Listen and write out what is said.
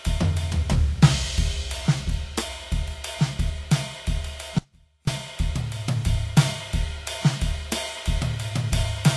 (no speech)